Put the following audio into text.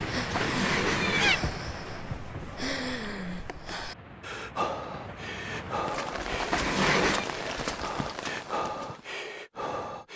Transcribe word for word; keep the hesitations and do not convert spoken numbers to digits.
(no speech)